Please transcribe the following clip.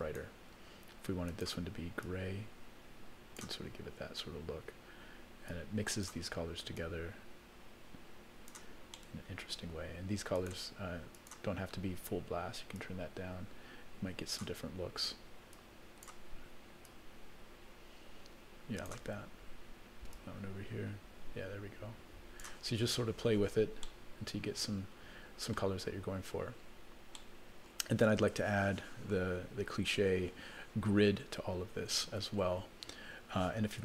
brighter. If we wanted this one to be gray, you can sort of give it that sort of look. And it mixes these colors together in an interesting way. And these colors don't have to be full blast. You can turn that down. You might get some different looks. Yeah, like that. That one over here. Yeah, there we go. So you just sort of play with it until you get some colors that you're going for. And then I'd like to add the cliche grid to all of this as well. And if you've